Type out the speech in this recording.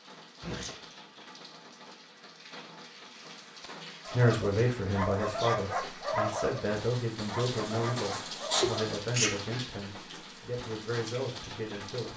Snares were laid for him by his father, and he said that though he had been guilty of no evil, nor had offended against him, yet he was very zealous to get and kill.